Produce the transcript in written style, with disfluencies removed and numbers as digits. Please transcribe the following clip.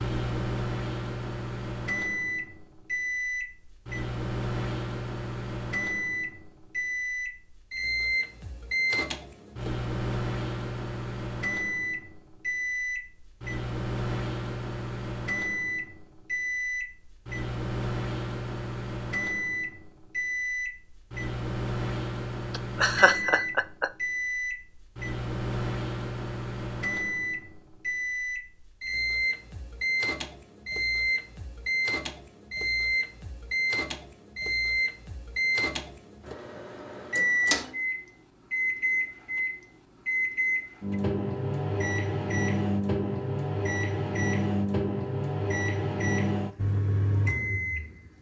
(no speech)